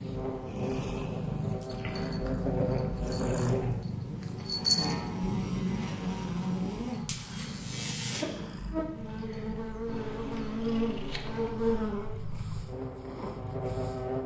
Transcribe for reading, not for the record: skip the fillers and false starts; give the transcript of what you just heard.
(no speech)